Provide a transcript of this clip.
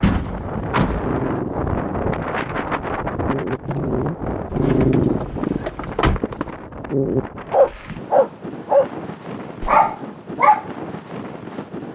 (no speech)